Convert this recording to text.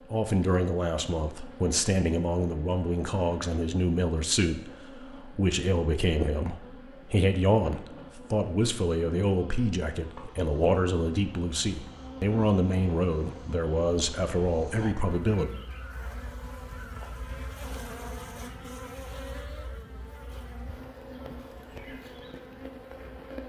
Often during the last month, when standing among the rumbling cogs in his new Miller suit, which ill became him, he had yawned, thought wistfully of the old pea jacket and the waters of the deep blue sea. They were on the main road. There was, after all, every probability.